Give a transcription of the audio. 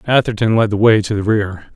Atherton led the way to the rear.